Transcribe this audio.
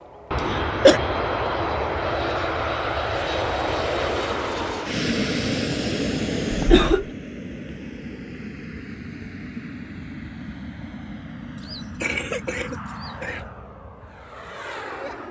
(no speech)